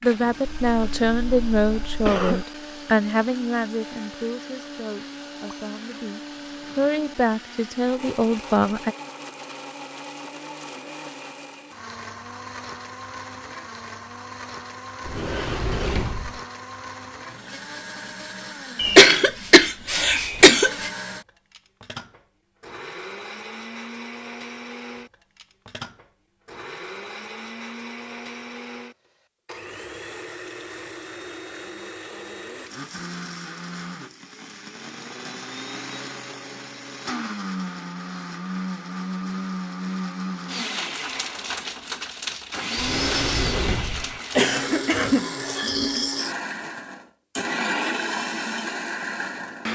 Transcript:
The rabbit now turned and rowed shoreward, and having landed and pulled his boat upon the beach, hurried back to tell the old farmer.